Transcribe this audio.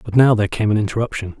But now there came an interruption.